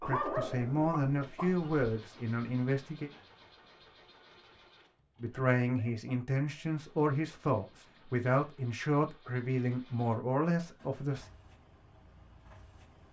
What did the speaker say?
to say more than a few words in an investigation, betraying his intentions or his thoughts, without in short revealing more or less of the